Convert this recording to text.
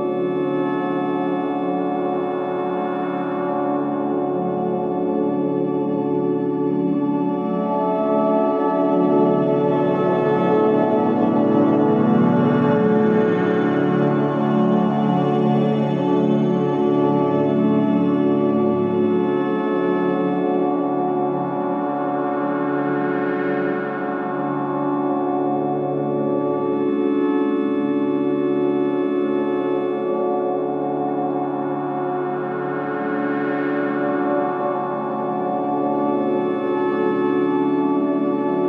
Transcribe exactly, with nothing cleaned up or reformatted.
(no speech)